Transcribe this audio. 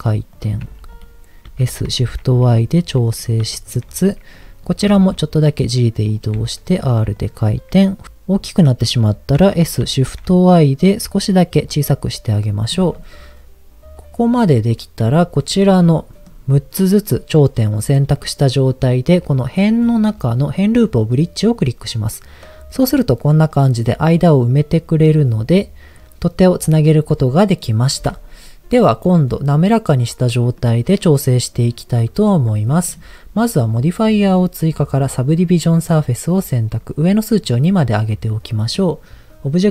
回転 S シフト Y で調整しつつ、こちらもちょっとだけ G で移動して R で回転。大きくなってしまったら S シフト Y で少しだけ小さくしてあげましょう。ここまでできたらこちらの6つずつ頂点を選択した状態で、この辺の中の辺ループをブリッジをクリックします。そうするとこんな感じで間を埋めてくれるので、取っ手をつなげることができました。では今度滑らかにした状態で調整していきたいと思います。まずはモディファイヤーを追加からサブディビジョンサーフェスを選択。上の数値を2まで上げておきましょう。